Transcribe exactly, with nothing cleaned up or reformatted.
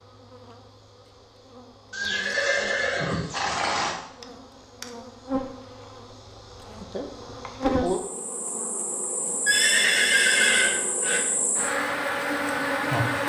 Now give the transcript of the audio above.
(no speech)